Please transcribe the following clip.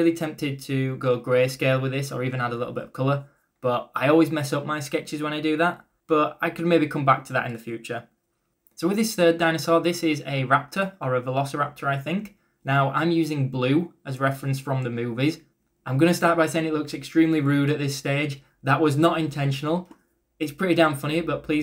Really tempted to go grayscale with this or even add a little bit of colour, but I always mess up my sketches when I do that, but I could maybe come back to that in the future. So with this third dinosaur, this is a raptor or a velociraptor, I think. Now I'm using blue as reference from the movies. I'm going to start by saying it looks extremely rude at this stage. That was not intentional. It's pretty damn funny, but please